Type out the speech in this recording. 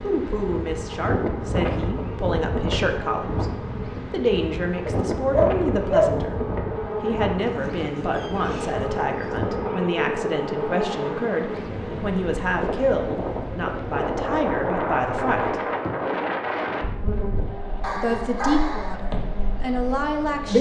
"Pooh, Miss Shark," said he, pulling up his shirt collars. "The danger makes the sport only the pleasanter." He had never been but once at a tiger hunt, when the accident in question occurred, when he was half killed, not by the tiger, but by the fright. Both the deep water and a lilac